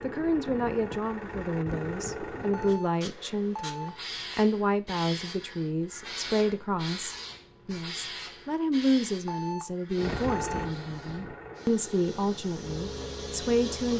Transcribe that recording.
The curtains were not yet drawn before the windows, and a blue light shone through, and the white boughs of the trees sprayed across. Yes, let him lose his money instead of being forced to hand it over. And his feet alternately swayed to and